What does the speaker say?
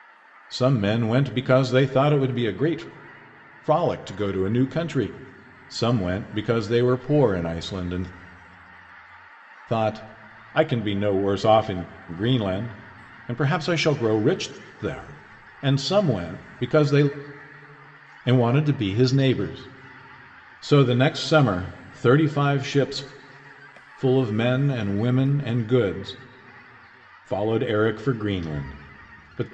Some men went because they thought it would be a great frolic to go to a new country. Some went because they were poor in Iceland and thought, I can be no worse off in Greenland, and perhaps I shall grow rich there. And some went because they wanted to be his neighbors. So the next summer, 35 ships full of men and women and goods followed Eric for Greenland.